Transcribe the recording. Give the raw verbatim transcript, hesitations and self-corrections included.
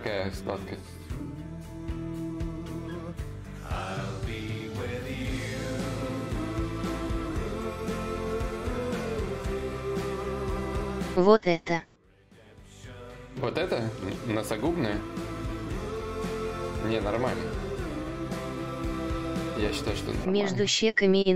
Podcast, podcast. I'll be with you. Вот это. Вот это? Носогубное? Не, нормально. Я считаю, что нормально. Между щеками и